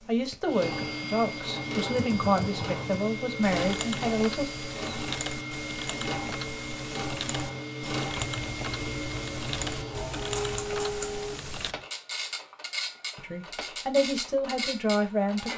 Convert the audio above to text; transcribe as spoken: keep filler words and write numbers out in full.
I used to work at the docks, was living quite respectable, was married, and had a little and Eddy still had to drive round to